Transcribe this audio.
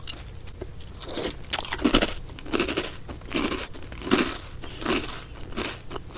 (no speech)